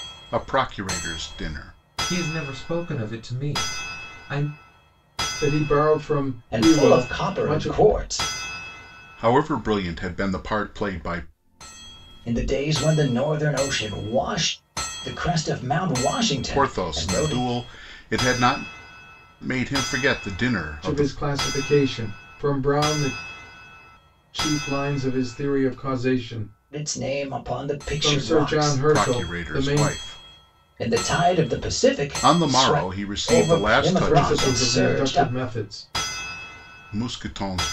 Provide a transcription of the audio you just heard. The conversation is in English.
A procurator's dinner. He has never spoken of it to me. That he borrowed from... And full of copper and quartz. However brilliant had been the part played by... In the days when the Northern Ocean washed the crest of Mount Washington... Porthos in the duel, it had not made him forget the dinner of his classification. From Brown, the chief lines of his theory of causation. Its name upon the picture from Sir rocks. John Herschel, procurator's wife. In the tide of the Pacific... On the morrow, he received the last touches of the inductive methods. Mousqueton's